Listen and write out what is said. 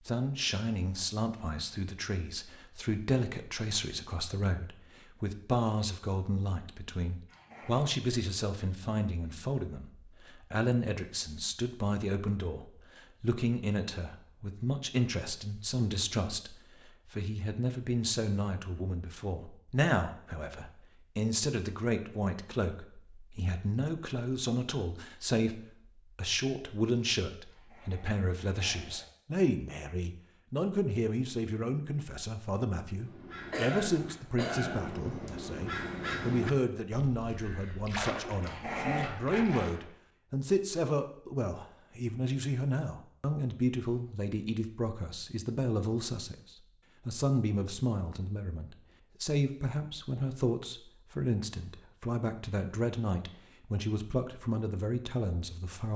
sun shining slantwise through the trees, through delicate traceries across the road, with bars of golden light between. While she busied herself in finding and folding them, Alan Edrickson stood by the open door, looking in at her with much interest and some distrust, for he had never been so nigh to a woman before. Now, however, instead of the great white cloak, he had no clothes on at all, save a short woolen shirt and a pair of leather shoes. "Nay, Mary, none can hear me save your own confessor, Father Matthew. Ever since the Prince's battle, I say, when we heard that young Nigel had won such honour, she is brainwode, and sits ever, well, even as you see her now." Young and beautiful Lady Edith Brockhurst is the belle of all Sussex, a sunbeam of smiles and merriment, save perhaps when her thoughts, for an instant, fly back to that dread night when she was plucked from under the very talons of the foul